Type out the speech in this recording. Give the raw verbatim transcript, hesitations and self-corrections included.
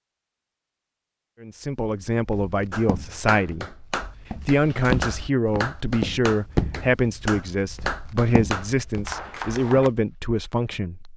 A simple example of ideal society. The unconscious hero, to be sure, happens to exist, but his existence is irrelevant to his function.